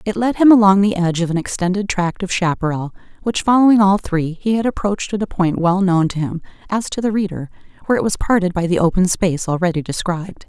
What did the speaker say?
It led him along the edge of an extended tract of chaparral, which, following all three, he had approached at a point well known to him, as to the reader, where it was parted by the open space already described.